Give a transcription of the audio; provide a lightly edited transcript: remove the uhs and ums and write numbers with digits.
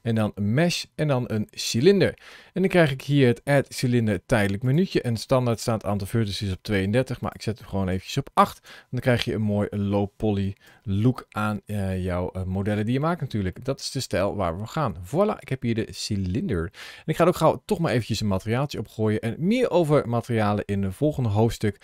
en dan mesh en dan een cilinder. En dan krijg ik hier het add cilinder tijdelijk menuutje. En standaard staat aantal vertices op 32, maar ik zet hem gewoon eventjes op 8. Dan krijg je een mooi low poly look aan jouw modellen die je maakt natuurlijk. Dat is de stijl waar we gaan. Voilà, ik heb hier de cilinder. En ik ga er ook gauw toch maar eventjes een materiaaltje opgooien. En meer over materialen in de volgende hoofdstuk.